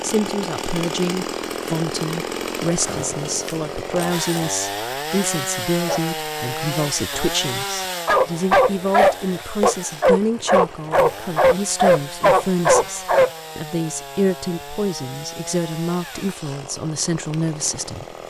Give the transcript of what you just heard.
Symptoms are purging, vomiting, restlessness, drowsiness, insensibility, and convulsive twitchings. It has evolved in the process of burning charcoal or coke in stoves or furnaces. Of these irritant poisons exert a marked influence on the central nervous system.